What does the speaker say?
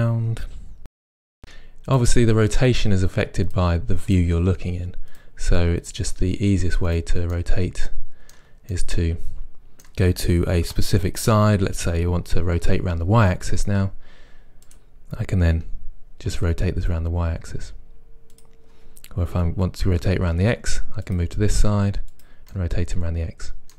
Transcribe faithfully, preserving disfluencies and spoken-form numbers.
around. Obviously the rotation is affected by the view you're looking in, so it's just the easiest way to rotate is to go to a specific side. Let's say you want to rotate around the y-axis now. I can then just rotate this around the y-axis. Or if I want to rotate around the x, I can move to this side and rotate them around the x.